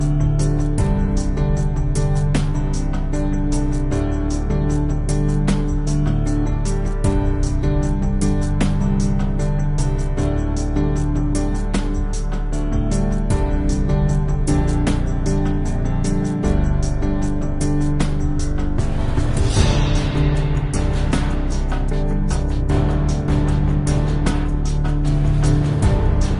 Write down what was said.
(no speech)